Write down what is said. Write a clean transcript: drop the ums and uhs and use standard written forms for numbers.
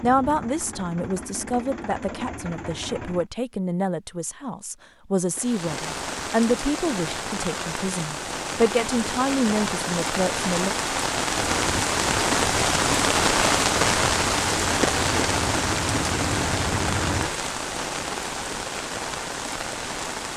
Now about this time it was discovered that the captain of the ship who had taken Ninella to his house was a sea robber, and the people wished to take him prisoner, but getting timely notice from the clerks in the